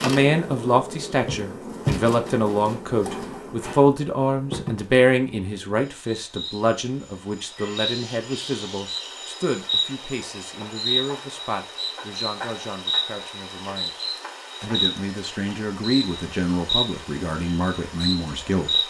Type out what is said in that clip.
A man of lofty stature, enveloped in a long coat, with folded arms, and bearing in his right fist a bludgeon of which the leaden head was visible, stood a few paces in the rear of the spot where Jean Valjean was crouching over Marius. Evidently the stranger agreed with the general public regarding Margaret Langmore's guilt.